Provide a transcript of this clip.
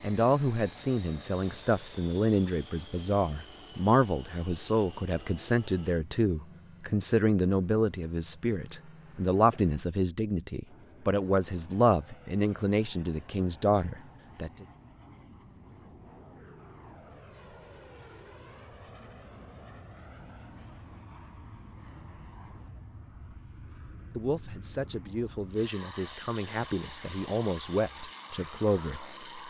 and all who had seen him selling stuffs in the linen-draper's bazaar marveled how his soul could have consented thereto, considering the nobility of his spirit and the loftiness of his dignity. But it was his love and inclination to the king's daughter that did. The wolf had such a beautiful vision of his coming happiness that he almost wept. Of Clover.